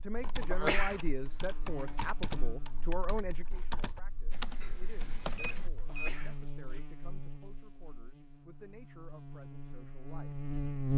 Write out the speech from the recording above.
To make the general ideas set forth applicable to our own educational practice, it is, therefore, necessary to come to closer quarters with the nature of present social life.